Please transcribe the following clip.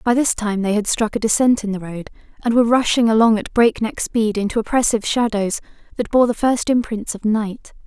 By this time they had struck a descent in the road, and were rushing along at breakneck speed into oppressive shadows that bore the first imprints of night.